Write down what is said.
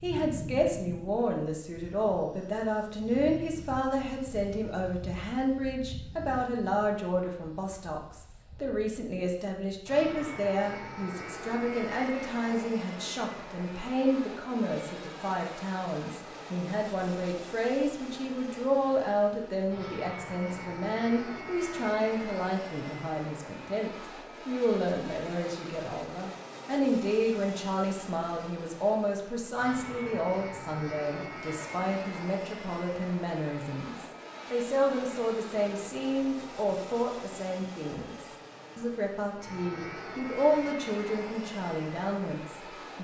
He had scarcely worn the suit at all, but that afternoon his father had sent him over to Hanbridge about a large order from Bostocks, the recently established drapers there, whose extravagant advertising had shocked and pained the commerce of the Five Towns. He had one great phrase which he would drawl out at them with the accents of a man who is trying politely to hide his contempt: "You'll learn better as you get older." And indeed when Charlie smiled he was almost precisely the old Sunday, despite his metropolitan mannerisms. They seldom saw the same scenes or thought the same things. Of repartee with all the children from Charlie downwards.